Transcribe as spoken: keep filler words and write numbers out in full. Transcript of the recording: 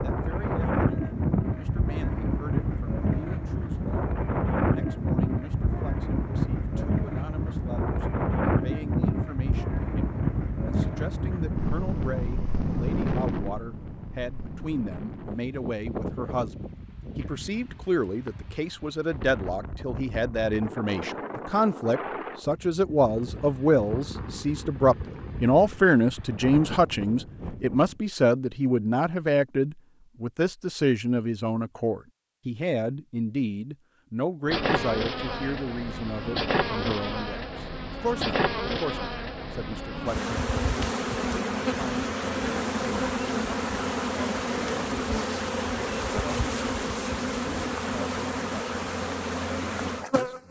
That very afternoon, Mister Manley heard it from you truthfully. Next morning, Mister Flexen received two anonymous letters conveying the information to him, and suggesting that Colonel Grey and Lady Loudwater had between them made away with her husband. He perceived clearly that the case was at a deadlock till he had that information. The conflict, such as it was, of wills, ceased abruptly. In all fairness to James Hutchings, it must be said that he would not have acted with this decision of his own accord. He had, indeed, no great desire to hear the reason of it from her own lips. "Of course not, of course not," said Mister Flexen.